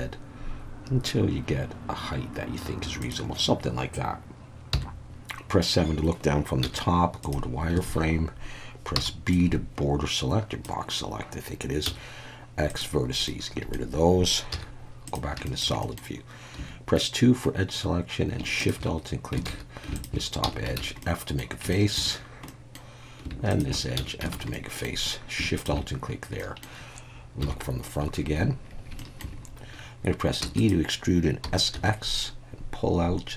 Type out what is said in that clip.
until you get a height that you think is reasonable, something like that. Press 7 to look down from the top, go to wireframe, press B to border select, or box select, I think it is. X vertices, get rid of those, go back into solid view. Press 2 for edge selection and Shift Alt and click this top edge, F to make a face, and this edge, F to make a face. Shift Alt and click there. Look from the front again. I'm going to press E to extrude an SX and pull out